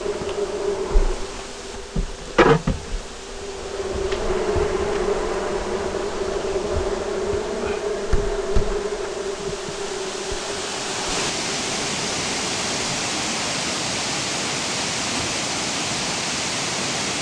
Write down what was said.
(no speech)